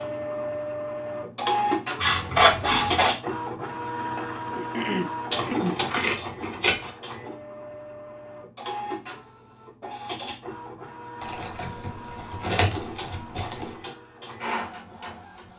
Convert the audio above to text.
(no speech)